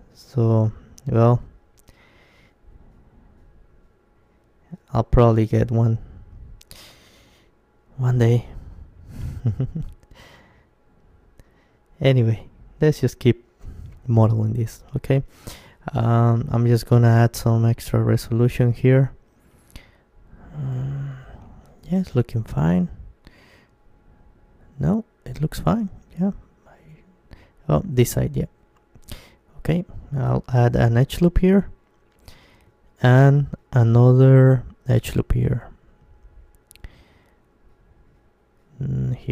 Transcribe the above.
So, well, I'll probably get one day. Anyway, let's just keep modeling this, okay? I'm just gonna add some extra resolution here. Yeah, it's looking fine. No, it looks fine. Yeah. Oh, this side, yeah. Okay, I'll add an edge loop here and another edge loop here. Here